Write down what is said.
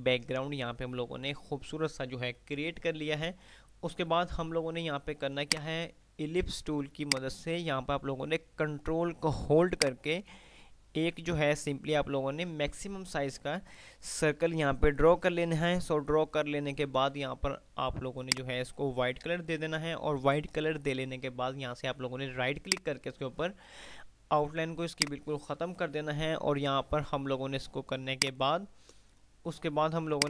Background यहाँ पे हम लोगों ने खूबसूरत सा जो है क्रिएट कर लिया है। उसके बाद हम लोगों ने यहाँ पे करना क्या है, इलिप्स टूल की मदद से यहाँ पर आप लोगों ने कंट्रोल को होल्ड करके एक जो है सिंपली आप लोगों ने मैक्सिमम साइज़ का सर्कल यहाँ पे ड्रॉ कर लेना है। सो ड्रॉ कर लेने के बाद यहाँ पर आप लोगों ने जो है इसको वाइट कलर दे देना है, और वाइट कलर दे लेने के बाद यहाँ से आप लोगों ने राइट क्लिक करके इसके ऊपर आउटलाइन को इसकी बिल्कुल ख़त्म कर देना है। और यहाँ पर हम लोगों ने इसको करने के बाद उसके बाद हम लोगों